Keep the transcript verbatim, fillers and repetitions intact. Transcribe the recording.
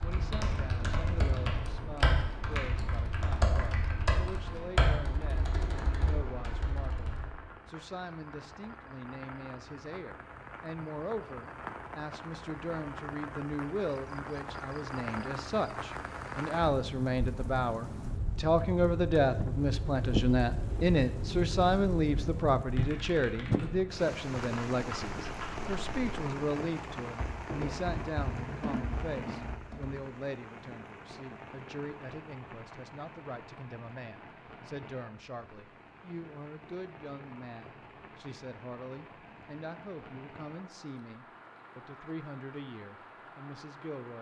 When he sat down, some of the rose smiled grace about a kind heart, for which the late baronet was nowise remarkable. Sir Simon distinctly named me as his heir, and moreover asked Mister Durham to read the new will in which I was named as such, and Alice remained at the Bower, talking over the death of Miss Plantagenet. In it, Sir Simon leaves the property to charity, with the exception of any legacies. Her speech was a relief to him, and he sat down with a calm face when the old lady returned to her seat. A jury at an inquest has not the right to condemn a man, said Durham sharply. You are a good young man, she said heartily, and I hope you will come and see me. But to three hundred a year, and Missus Gilroy